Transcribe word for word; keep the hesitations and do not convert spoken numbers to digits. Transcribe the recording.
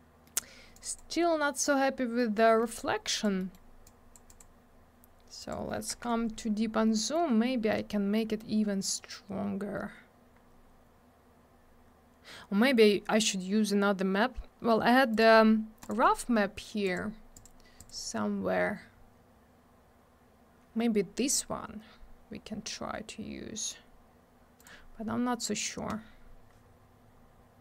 Still not so happy with the reflection. So let's come to deep on zoom. Maybe I can make it even stronger. Or maybe I should use another map. Well, I had the um, rough map here somewhere. Maybe this one we can try to use. But I'm not so sure.